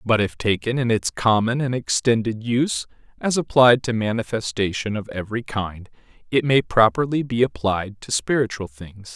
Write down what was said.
but if taken in its common and extended use, as applied to manifestation of every kind, it may properly be applied to spiritual things.